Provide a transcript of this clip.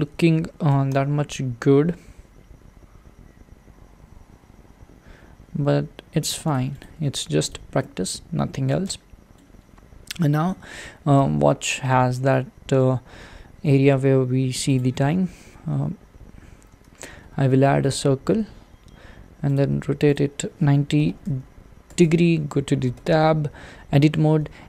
looking that much good, but it's fine. It's just practice, nothing else. And now watch has that area where we see the time. I will add a circle and then rotate it 90 degree, go to the tab, edit mode,